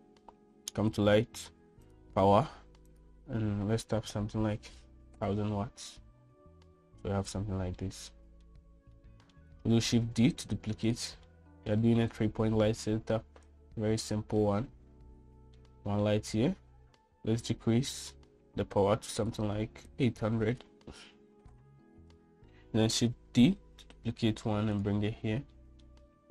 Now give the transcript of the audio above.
come to light, power, and let's tap something like 1000 watts. So we have something like this. We'll do Shift D to duplicate. We are doing a 3-point light setup, very simple one. One light here. Let's decrease the power to something like 800. Then Shift D to duplicate one and bring it here.